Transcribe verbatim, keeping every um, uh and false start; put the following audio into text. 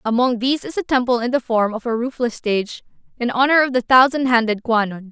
Among these is a temple in the form of a roofless stage in honor of the thousand-handed Kwannon.